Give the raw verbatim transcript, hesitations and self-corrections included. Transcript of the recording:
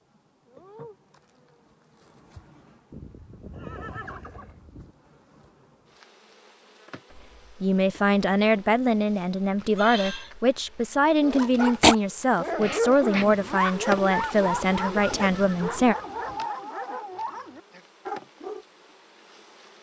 You may find unaired bed linen and an empty larder, which, beside inconveniencing yourself, would sorely mortify and trouble Aunt Phyllis and her right-hand woman, Sarah.